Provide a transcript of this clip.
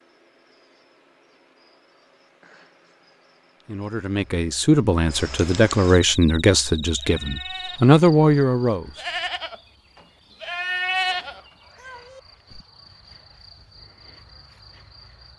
in order to make a suitable answer to the declaration their guest had just given. Another warrior arose.